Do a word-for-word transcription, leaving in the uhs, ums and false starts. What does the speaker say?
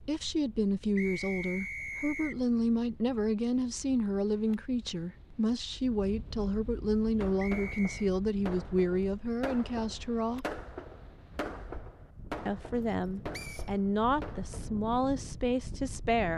If she had been a few years older, Herbert Linley might never again have seen her a living creature. Must she wait till Herbert Linley no longer concealed that he was weary of her and cast her off? For them, and not the smallest space to spare.